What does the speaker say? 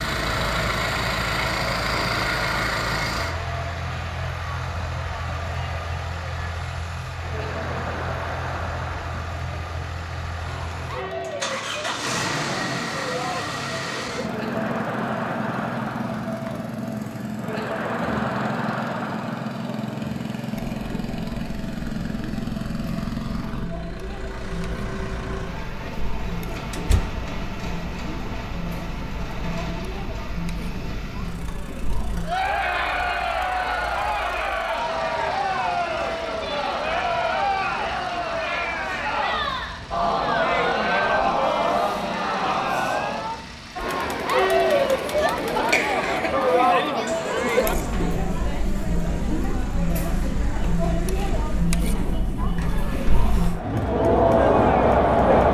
(no speech)